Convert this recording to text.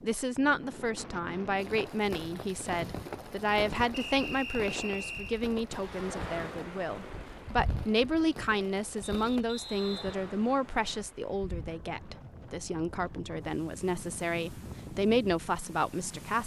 "This is not the first time, by a great many," he said, "that I have had to thank my parishioners for giving me tokens of their goodwill. But neighborly kindness is among those things that are the more precious the older they get." This young carpenter, then, was necessary. They made no fuss about Mr. Cassidy.